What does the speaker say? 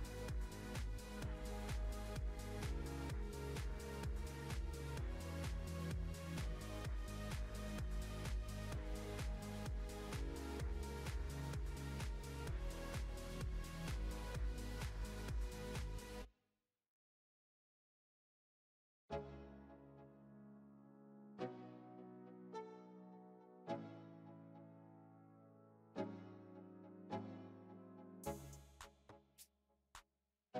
(no speech)